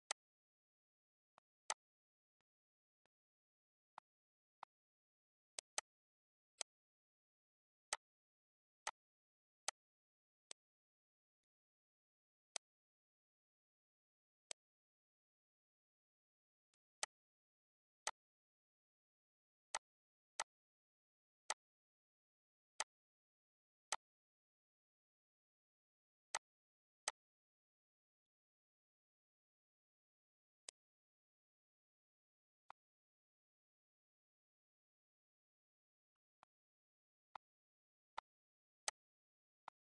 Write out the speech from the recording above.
(no speech)